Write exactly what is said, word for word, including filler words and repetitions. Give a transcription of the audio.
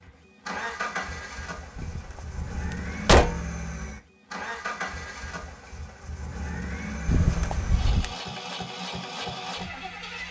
(no speech)